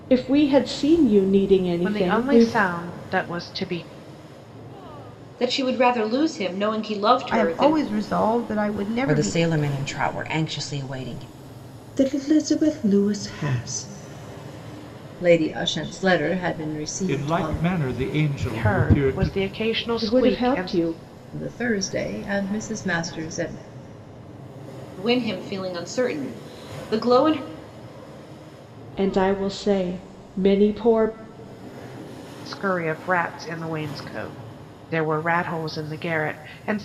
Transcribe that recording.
If we had seen you needing anything... When the only sound that was to be... That she would rather lose him, knowing he loved her. I have always resolved that I would never... Where the sailormen and Trout were anxiously awaiting. That Elizabeth Lewis has. Lady Ushant's letter had been received. In like manner, the angel heard was the occasional squeak. It would have helped you. The Thursday, and Mrs. Masters and... Win him feeling uncertain. The glow in her... And I will say, many poor... Scurry of rats in the wainscot. There were rat holes in the garret, and